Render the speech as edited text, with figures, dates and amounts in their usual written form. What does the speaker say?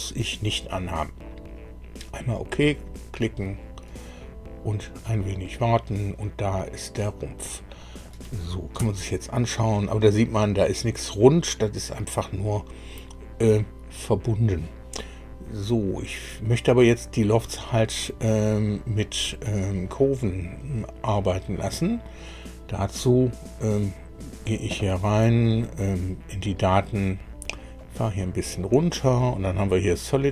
ich nicht anhaben. Einmal OK klicken und ein wenig warten und da ist der Rumpf. So kann man sich jetzt anschauen, aber da sieht man, da ist nichts rund, das ist einfach nur verbunden. So, ich möchte aber jetzt die Lofts halt mit Kurven arbeiten lassen. Dazu gehe ich hier rein in die Daten, fahre hier ein bisschen runter und dann haben wir hier Solid